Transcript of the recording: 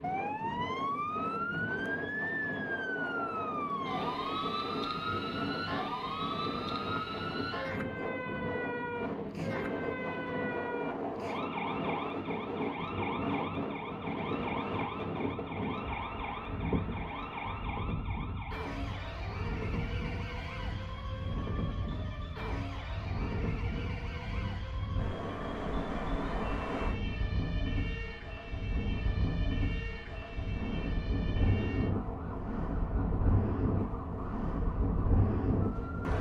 (no speech)